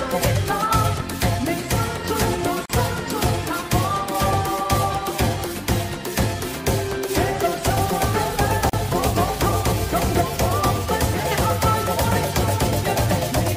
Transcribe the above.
(no speech)